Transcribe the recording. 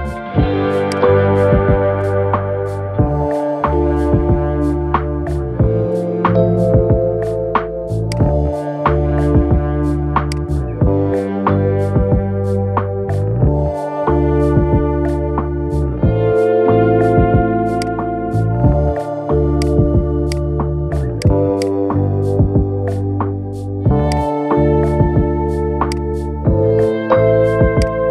(no speech)